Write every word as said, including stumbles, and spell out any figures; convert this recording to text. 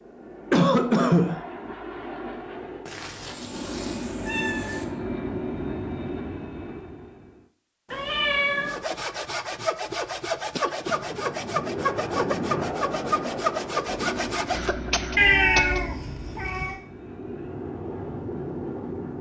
(no speech)